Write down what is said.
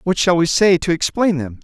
What shall we say to explain them?